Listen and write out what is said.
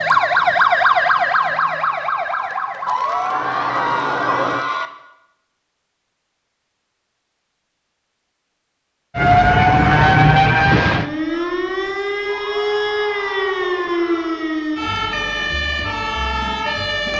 (no speech)